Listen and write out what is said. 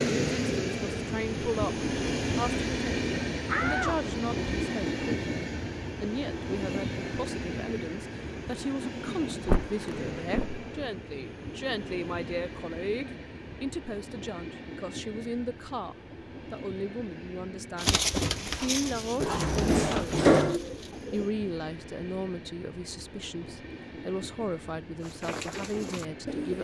Resistance was the train pulled up past detection, and the judge nodded his head quickly. And yet we have had positive evidence that he was a constant visitor there. Gently, gently, my dear colleague, interposed the judge, because she was in the car. The only woman who understands Jean Laroche. He realized the enormity of his suspicions and was horrified with himself for having dared to give